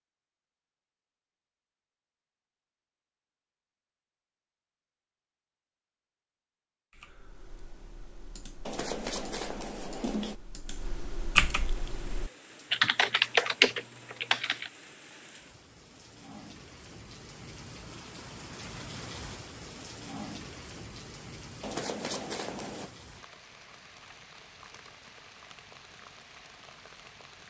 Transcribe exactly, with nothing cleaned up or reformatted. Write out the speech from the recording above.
(no speech)